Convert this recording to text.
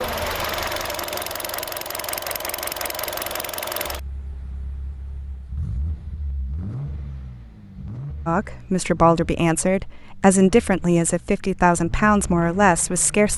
Mr. Balderby answered, as indifferently as if 50,000 pounds more or less was scarcely